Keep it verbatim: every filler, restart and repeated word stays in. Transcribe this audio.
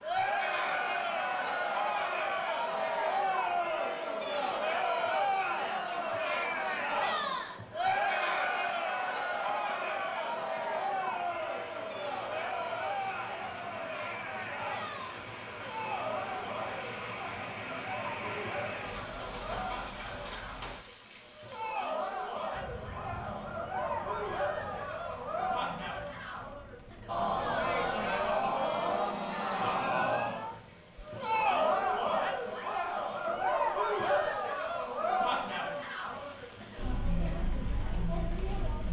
(no speech)